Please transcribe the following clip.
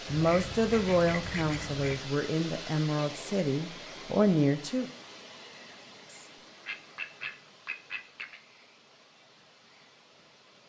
Most of the royal counselors were in the Emerald City or near to.